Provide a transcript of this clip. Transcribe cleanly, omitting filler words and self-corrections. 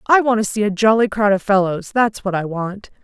I want to see a jolly crowd of fellows, that's what I want.